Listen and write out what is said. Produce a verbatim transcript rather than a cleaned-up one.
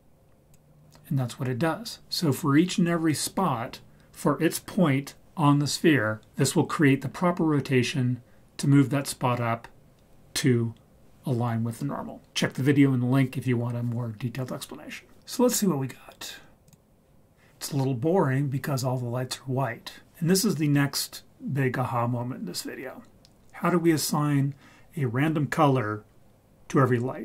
And that's what it does. So for each and every spot for its point on the sphere, this will create the proper rotation to move that spot up to align with the normal. Check the video in the link if you want a more detailed explanation. So let's see what we got. It's a little boring because all the lights are white. And this is the next big aha moment in this video. How do we assign a random color to every light?